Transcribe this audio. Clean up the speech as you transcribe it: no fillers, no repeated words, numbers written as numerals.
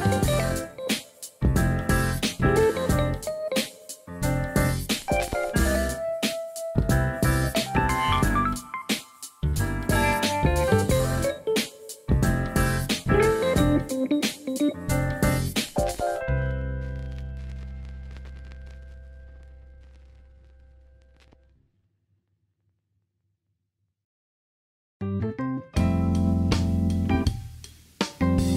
(no speech)